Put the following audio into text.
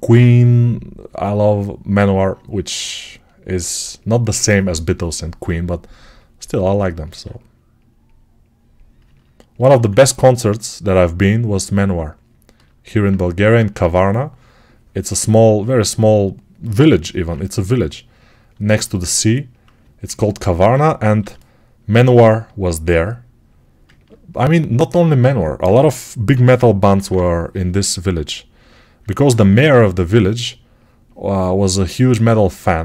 Queen, I love Manowar, which is not the same as Bytos and Queen, but still I like them. So one of the best concerts that I've been was Manowar here in Bulgaria, in Kavarna. It's a small, very small village even. It's a village next to the sea. It's called Kavarna, and Manowar was there. I mean, not only Manowar, a lot of big metal bands were in this village, because the mayor of the village was a huge metal fan.